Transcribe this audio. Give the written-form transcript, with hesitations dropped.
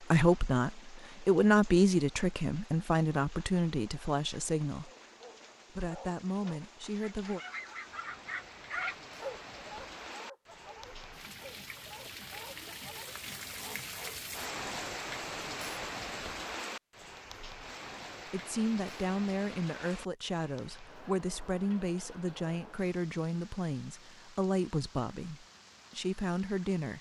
I hope not. It would not be easy to trick him and find an opportunity to flash a signal. But at that moment, she heard the voice. It seemed that down there in the earthlit shadows, where the spreading base of the giant crater joined the plains, a light was bobbing. She found her dinner